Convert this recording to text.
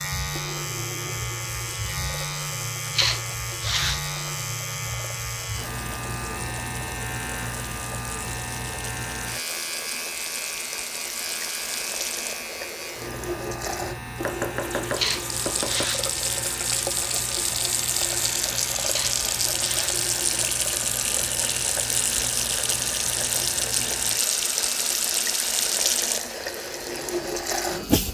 (no speech)